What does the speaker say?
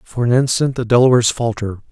For an instant the Delawares falter,